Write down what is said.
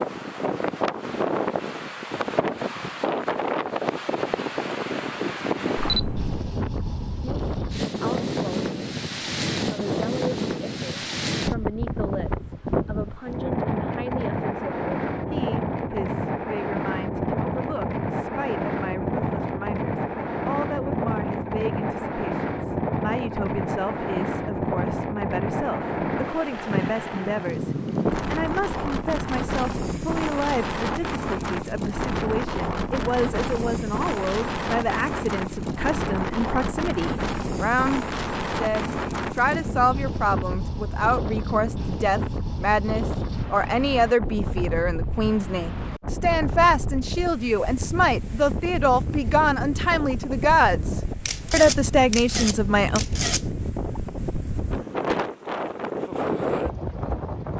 Most outflowing of a yellowish ichor from beneath the lips of a pungent and highly offensive odor. His vague reminds can overlook, in spite of my ruthless reminders, all that would mar his vague anticipations. My utopian self is, of course, my better self, according to my best endeavors, and I must confess myself fully alive to the difficulties of the situation. It was as it was in all worlds, by the accidents of custom and proximity. Brown said, try to solve your problems without recourse to death, madness, or any other beefeater in the Queen's name. Stand fast and shield you, and smite, though Theodulf be gone untimely to the gods. Heard at the stagnations of my own